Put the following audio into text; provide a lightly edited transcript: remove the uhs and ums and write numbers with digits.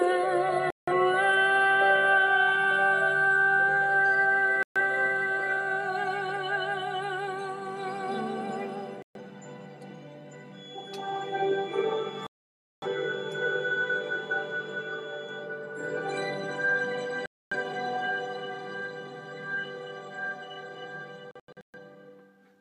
(no speech)